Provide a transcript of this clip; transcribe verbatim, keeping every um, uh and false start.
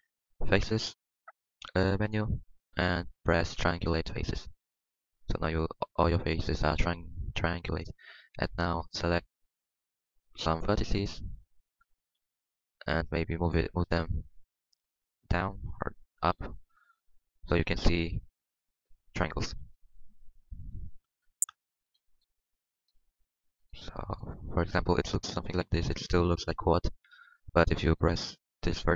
faces uh, menu and press triangulate faces. So now you all your faces are tri triangulate. And now select some vertices and maybe move it move them down or up so you can see triangles. So for example, it looks something like this. It still looks like quad, but if you press this vertex